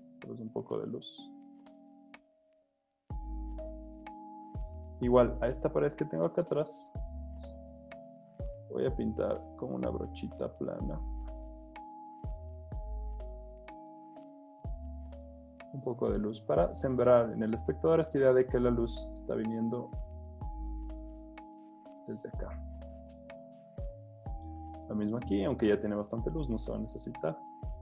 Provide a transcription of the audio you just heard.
Pues un poco de luz. Igual, a esta pared que tengo acá atrás, voy a pintar con una brochita plana. Un poco de luz para sembrar en el espectador esta idea de que la luz está viniendo desde acá. Lo mismo aquí, aunque ya tiene bastante luz, no se va a necesitar.